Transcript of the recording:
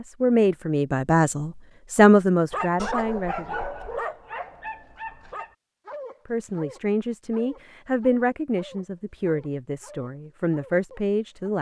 were made for me by Basil. Some of the most gratifying personally strangest to me have been recognitions of the purity of this story, from the first page to the last.